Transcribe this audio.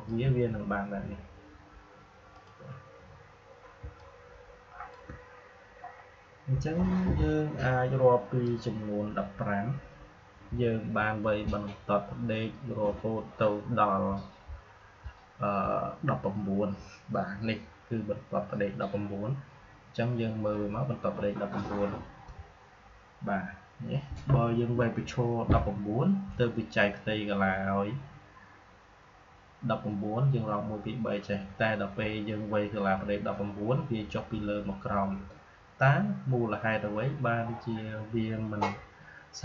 វានឹងបានបែបនេះអញ្ចឹងយើងអាចរាប់ពីចំនួន15យើងបានវ័យបន្តដេករហូតទៅដល់19បាទនេះគឺបន្តដេក19អញ្ចឹងយើងមើលមកបន្តដេក19បាទនេះបើយើងវ័យបញ្ឈរ19ទៅវិច័យផ្ទៃកាឡាឲ្យ19យើងរក1 2 3ចេះតែដល់ពេលយើងវ័យកាឡាផ្ទៃ19វាចុះពីលើមកក្រោមតាមមូលហេតុអ្វីបានជាវាមិន